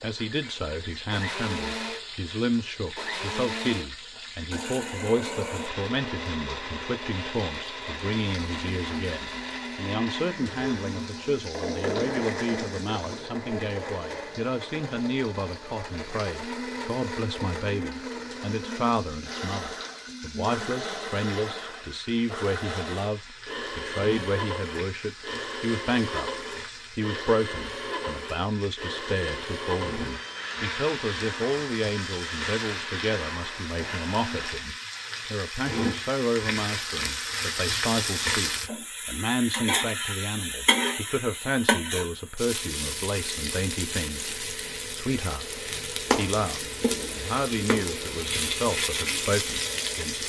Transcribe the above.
As he did so, his hand trembled, his limbs shook, he felt giddy, and he thought the voice that had tormented him with conflicting taunts was ringing in his ears again. In the uncertain handling of the chisel and the irregular beat of the mallet, something gave way. Yet I've seen her kneel by the cot and pray, God bless my baby, and its father and its mother. But wifeless, friendless, deceived where he had loved, betrayed where he had worshipped, he was bankrupt, he was broken, and a boundless despair took hold of him. He felt as if all the angels and devils together must be making a mock at him. There are passions so overmastering that they stifle speech, and man sinks back to the animal. He could have fancied there was a perfume of lace and dainty things. Sweetheart, he laughed. He hardly knew if it was himself that had spoken.